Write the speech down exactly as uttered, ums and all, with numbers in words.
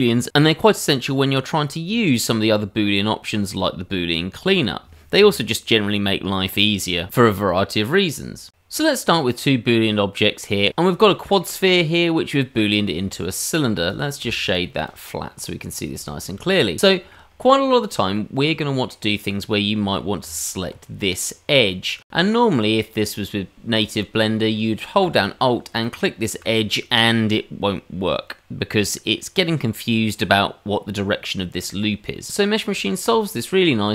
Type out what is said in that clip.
booleans, and they're quite essential when you're trying to use some of the other boolean options like the boolean cleanup. They also just generally make life easier for a variety of reasons. So let's start with two boolean objects here, and we've got a quad sphere here which we've booleaned into a cylinder. Let's just shade that flat so we can see this nice and clearly. So quite a lot of the time we're going to want to do things where you might want to select this edge, and normally if this was with native Blender you'd hold down Alt and click this edge and it won't work because it's getting confused about what the direction of this loop is. So Mesh Machine solves this really nice